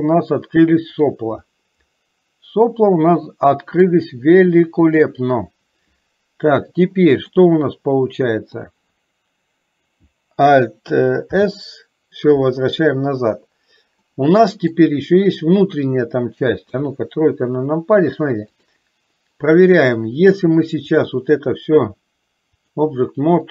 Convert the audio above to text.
у нас открылись сопла. Сопла у нас открылись великолепно. Так, теперь что у нас получается? Alt-S. Все, возвращаем назад. У нас теперь еще есть внутренняя там часть. А ну-ка, тройка на нампаде, смотрите. Проверяем. Если мы сейчас вот это все Object Mode